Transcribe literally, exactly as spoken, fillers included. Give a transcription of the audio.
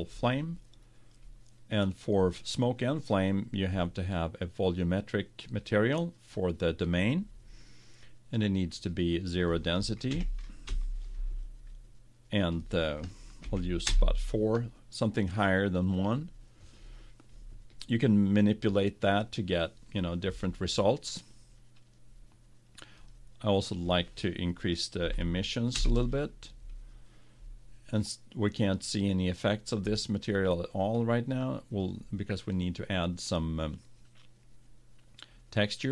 flame. And for smoke and flame, you have to have a volumetric material for the domain, and it needs to be zero density. And uh, I'll use about four, something higher than one. You can manipulate that to get, you know, different results. I also like to increase the emissions a little bit. And we can't see any effects of this material at all right now, well, because we need to add some um, texture.